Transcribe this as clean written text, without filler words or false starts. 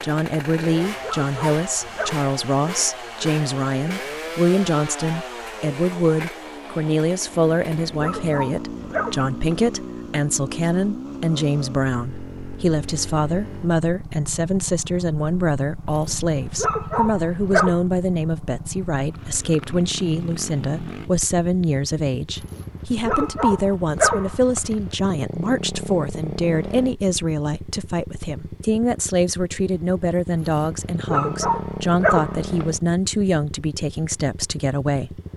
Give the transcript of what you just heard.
John Edward Lee, John Hillis, Charles Ross, James Ryan, William Johnston, Edward Wood, Cornelius Fuller and his wife Harriet, John Pinkett, Ansel Cannon, and James Brown. He left his father, mother, and 7 sisters and 1 brother, all slaves. Her mother, who was known by the name of Betsy Wright, escaped when she, Lucinda, was 7 years of age. He happened to be there once when a Philistine giant marched forth and dared any Israelite to fight with him. Seeing that slaves were treated no better than dogs and hogs, John thought that he was none too young to be taking steps to get away.